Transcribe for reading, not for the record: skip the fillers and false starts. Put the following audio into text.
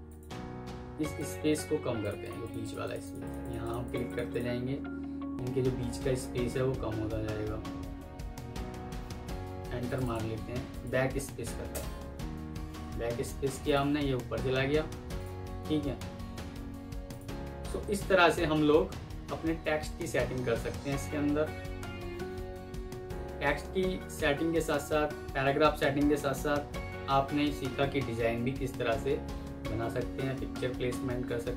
इस स्पेस को कम करते हैं, जो बीच वाला स्पेस, यहाँ हम क्लिक करते जाएंगे, इनके जो बीच का स्पेस है वो कम होता जाएगा। एंटर मार लेते हैं, बैक स्पेस करते हैं, बैक स्पेस किया हमने, ये ऊपर चला गया। ठीक है, तो इस तरह से हम लोग अपने टेक्स्ट की सेटिंग कर सकते हैं। इसके अंदर टेक्स्ट की सेटिंग के साथ साथ, पैराग्राफ सेटिंग के साथ साथ आपने सीखा कि डिज़ाइन भी किस तरह से बना सकते हैं, पिक्चर प्लेसमेंट कर सकते हैं।